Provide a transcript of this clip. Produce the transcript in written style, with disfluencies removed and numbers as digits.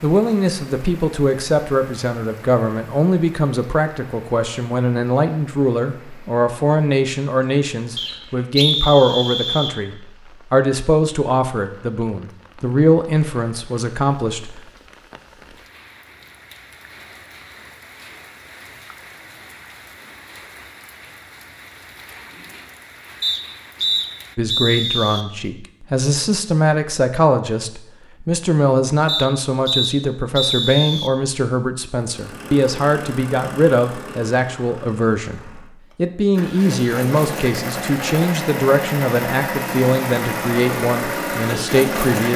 The willingness of the people to accept representative government only becomes a practical question when an enlightened ruler, or a foreign nation or nations who have gained power over the country, are disposed to offer it the boon. The real inference was accomplished his great drawn cheek. As a systematic psychologist, Mr. Mill has not done so much as either Professor Bain or Mr. Herbert Spencer. He is hard to be got rid of as actual aversion. It being easier in most cases to change the direction of an active feeling than to create one in a state previous